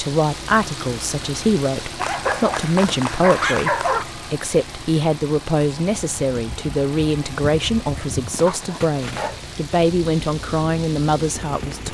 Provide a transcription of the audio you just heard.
to write articles such as he wrote, not to mention poetry, except he had the repose necessary to the reintegration of his exhausted brain. The baby went on crying and the mother's heart was